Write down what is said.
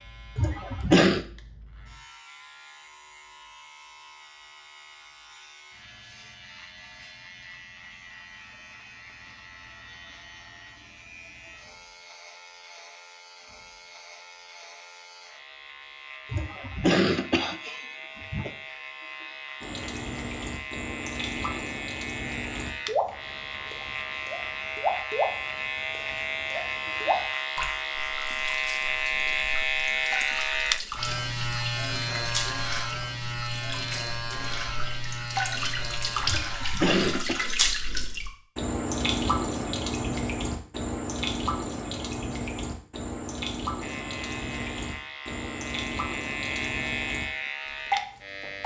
(no speech)